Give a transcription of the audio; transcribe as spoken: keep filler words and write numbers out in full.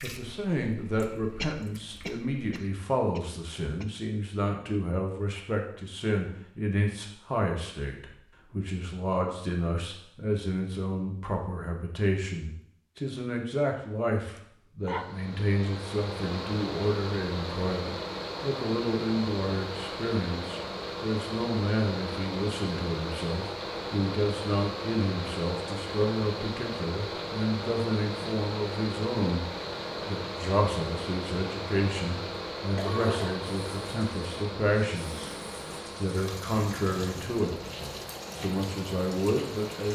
But the saying that repentance immediately follows the sin seems not to have respect to sin in its highest state, which is lodged in us as in its own proper habitation. 'Tis an exact life that maintains itself in due order and quiet. Like a little indoor experience, there is no man, if he listen to himself, who does not in himself discover a particular and governing form of his own that jostles his education and wrestles with the tempest of passions that are contrary to it, so much as I would, but as